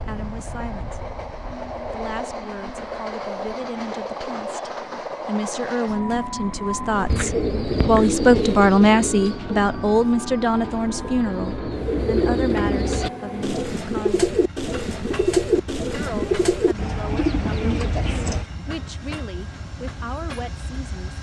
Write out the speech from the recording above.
Adam was silent. The last words had called up a vivid image of the past, and Mr. Irwin left him to his thoughts while he spoke to Bartle Massey about old Mr. Donnithorne's funeral and other matters of an indifferent kind. The girl had been lowered and upper ridges, which really, with our wet seasons,